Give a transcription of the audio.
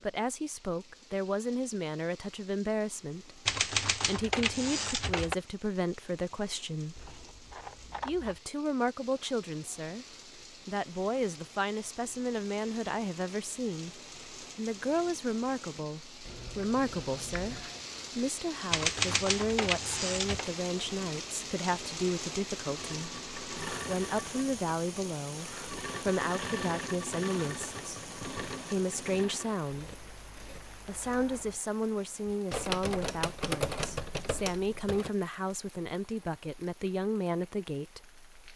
But as he spoke, there was in his manner a touch of embarrassment, and he continued quickly as if to prevent further question. "You have 2 remarkable children, sir. That boy is the finest specimen of manhood I have ever seen, and the girl is remarkable. Remarkable, sir." Mr. Howitt was wondering what staying at the ranch nights could have to do with the difficulty, when up from the valley below, from out the darkness and the mists, came a strange sound. A sound as if someone were singing a song without words. Sammy, coming from the house with an empty bucket, met the young man at the gate